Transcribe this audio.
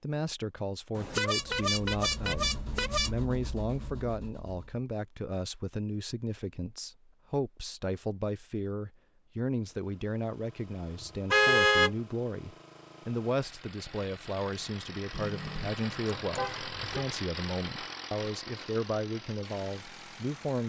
The Master calls forth the notes we know not of. Memories long forgotten all come back to us with a new significance. Hopes stifled by fear, yearnings that we dare not recognize, stand forth in new glory. In the West, the display of flowers seems to be a part of the pageantry of wealth, a fancy of the moment. Flowers, if thereby we can evolve new forms